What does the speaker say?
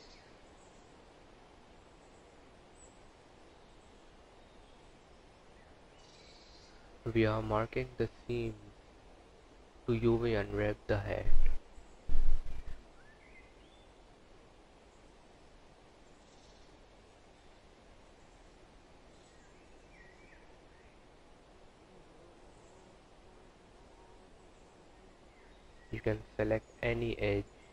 We are marking the seam to UV unwrap the head. You can select any edge